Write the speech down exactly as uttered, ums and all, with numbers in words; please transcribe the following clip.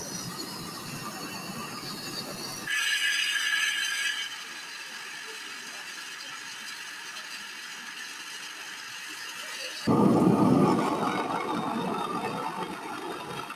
(no speech)